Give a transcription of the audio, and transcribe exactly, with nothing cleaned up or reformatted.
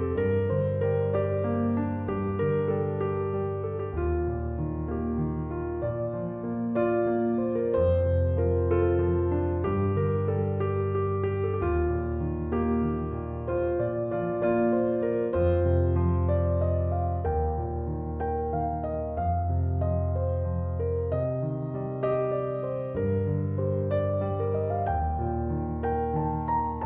(no speech)